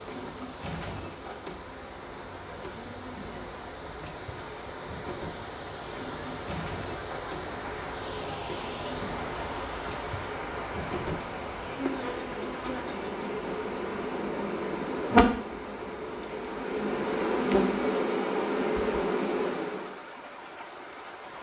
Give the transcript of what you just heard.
(no speech)